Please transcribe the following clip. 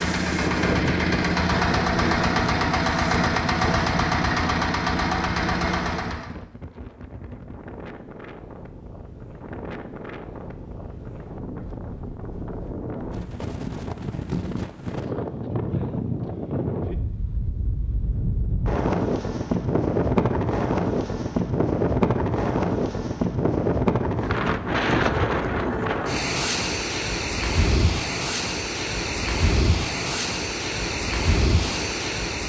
(no speech)